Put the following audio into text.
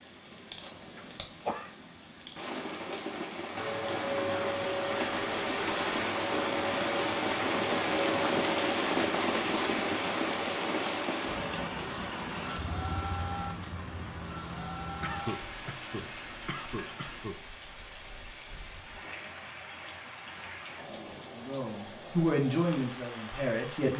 Who were enjoying themselves in Paris, yet